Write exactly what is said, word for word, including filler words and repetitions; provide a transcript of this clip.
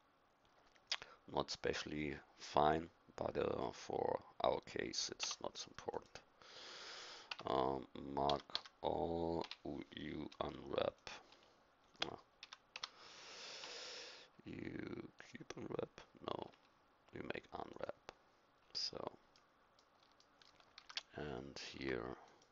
not especially fine, but uh, for our case it's not so important. Um, mark all you unwrap. Oh. You keep unwrap? No, you make unwrap. So, and here